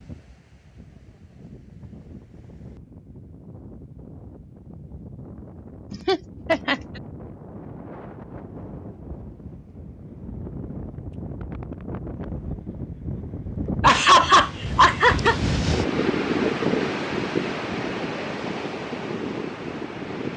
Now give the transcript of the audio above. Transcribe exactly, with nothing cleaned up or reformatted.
(no speech)